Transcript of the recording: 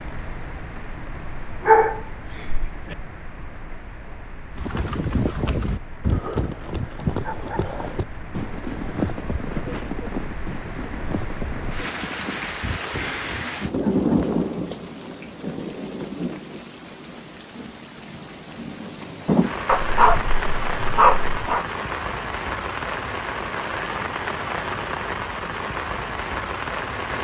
(no speech)